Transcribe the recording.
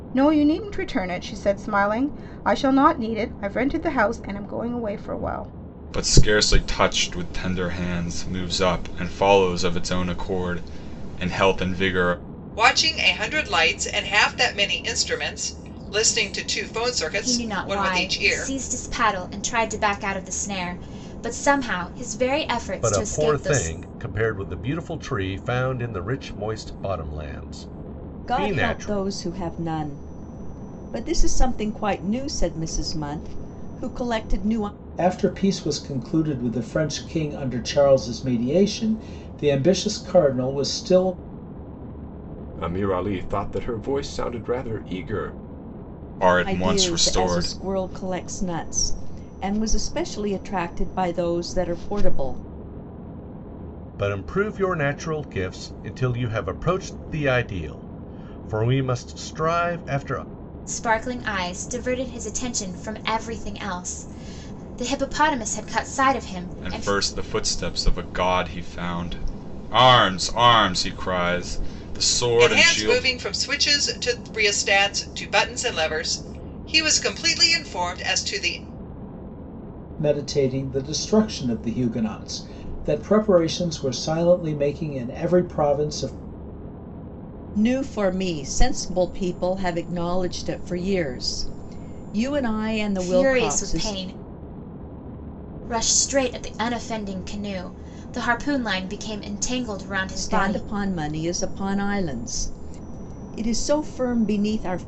"No, you needn't return it," she said, smiling. "I shall not need it. I've rented the house, and am going away for a while." But scarcely touched with tender hands, moves up and follows of its own accord, in health and vigor. Watching 100 lights and half that many instruments, listening to 2 phone circuits, he knew not one why, with each ear. Seized his paddle and tried to back out of the snare, but somehow his very efforts to escape But a poor thing compared with the beautiful tree found in the rich, moist bottomlands. God help those who have none. But this is something quite new, said Mrs. Munt, who collected new... After peace was concluded with the French king under Charles's mediation, the ambitious cardinal was still... Amir Ali thought that her voice sounded rather eager. Are at once restored. As a squirrel collects nuts, and was especially attracted by those that are portable. But improve your natural gifts until you have approached the ideal, for we must strive after... Sparkling eyes diverted his attention from everything else. The hippopotamus had caught sight of him, and first the footsteps of a god he found. "Arms, arms," he cries, the sword and shield. Hands moving from switches to rheostats to buttons and levers, he was completely informed as to the... meditating the destruction of the Huguenots, that preparations were silently making in every province of... New for me, sensible people have acknowledged it for years. You and I and the Wilcoxes... Furious with pain, rushed straight at the unoffending canoe. The harpoon line became entangled around his body. Stand upon money as upon islands. It is so firm beneath our